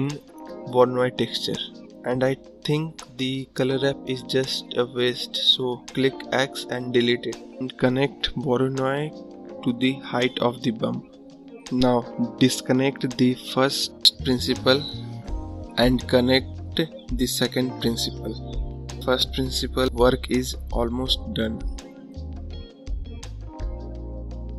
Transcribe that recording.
Voronoi texture, and I think the color app is just a waste, so click X and delete it and connect Voronoi to the height of the bump. Now disconnect the first principal and connect the second principal. First principal work is almost done.